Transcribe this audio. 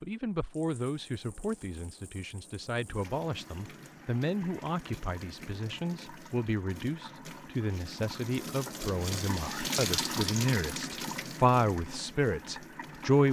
But even before those who support these institutions decide to abolish them, the men who occupy these positions will be reduced to the necessity of throwing them up. Others to the nearest, fire with spirit, joy